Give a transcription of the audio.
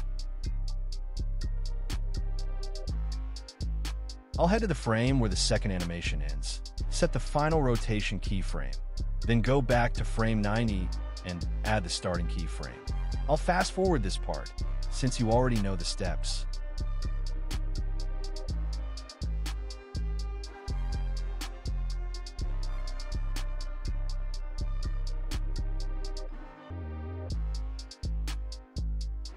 I'll head to the frame where the second animation ends, set the final rotation keyframe, then go back to frame 90 and add the starting keyframe. I'll fast forward this part, since you already know the steps.